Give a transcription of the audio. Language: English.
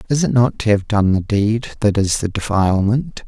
Is it not to have done the deed that is the defilement?